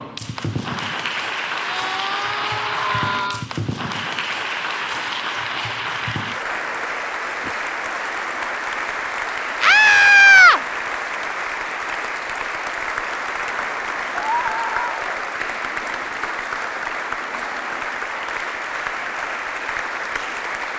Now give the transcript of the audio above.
(no speech)